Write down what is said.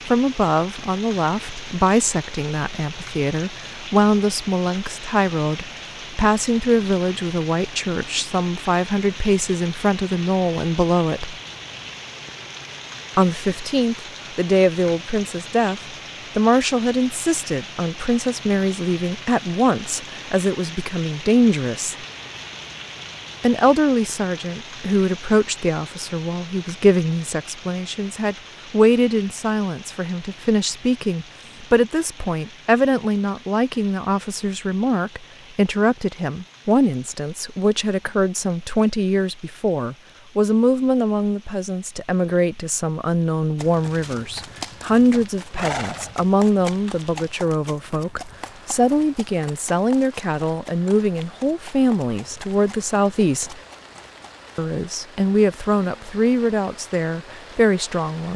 From above, on the left, bisecting that amphitheater, wound the Smolensk high road, passing through a village with a white church some 500 paces in front of the knoll and below it. On the 15th, the day of the old prince's death, the marshal had insisted on Princess Mary's leaving at once, as it was becoming dangerous. An elderly sergeant, who had approached the officer while he was giving these explanations, had waited in silence for him to finish speaking, but at this point, evidently not liking the officer's remark, interrupted him. One instance, which had occurred some 20 years before, was a movement among the peasants to emigrate to some unknown warm rivers. Hundreds of peasants, among them the Bogocharovo folk, suddenly began selling their cattle and moving in whole families toward the southeast. And we have thrown up 3 redoubts there, very strong ones.